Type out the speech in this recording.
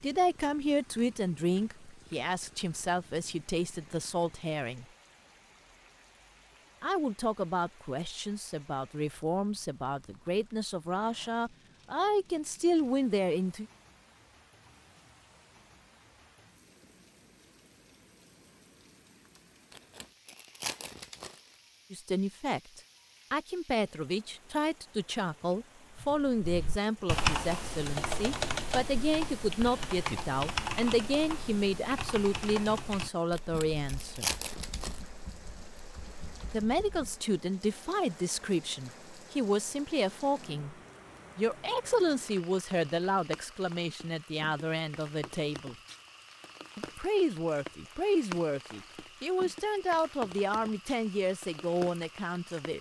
"Did I come here to eat and drink?" he asked himself as he tasted the salt herring. I will talk about questions, about reforms, about the greatness of Russia. I can still win their interest. An effect. Akim Petrovich tried to chuckle, following the example of His Excellency, but again he could not get it out, and again he made absolutely no consolatory answer. The medical student defied description. He was simply a foking. "Your Excellency," was heard a loud exclamation at the other end of the table. "Praiseworthy, praiseworthy. He was turned out of the army 10 years ago on account of it.